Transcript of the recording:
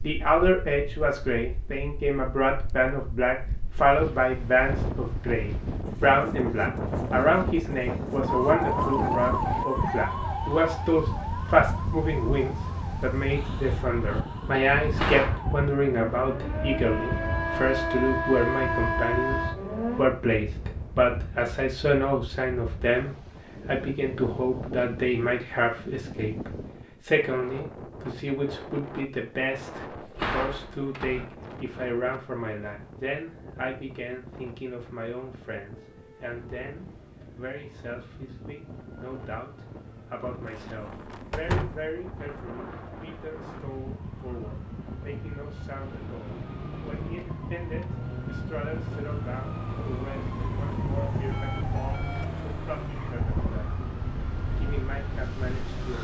The outer edge was gray, then came a broad band of black, followed by bands of gray, brown, and black. Around his neck was a wonderful wrap of black. It was those fast-moving wings that made the thunder. My eyes kept wandering about eagerly, first to look where my companions were placed, but as I saw no sign of them, I began to hope that they might have escaped. Secondly, to see which would be the best course to take if I ran for my life. Then I began thinking of my own friends, and then, very selfishly, no doubt, about myself. Very carefully, Peter stole forward, making no sound at all. When it ended, Strutter settled down to rest and once more appeared like a ball of fluffy purple flesh. Even Mike had managed to